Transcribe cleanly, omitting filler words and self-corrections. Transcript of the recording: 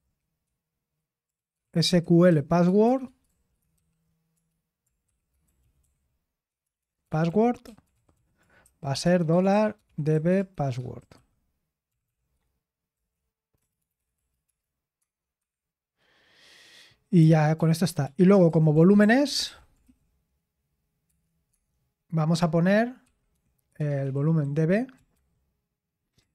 SQL password. Password va a ser $db password. Y ya con esto está. Y luego como volúmenes vamos a poner el volumen db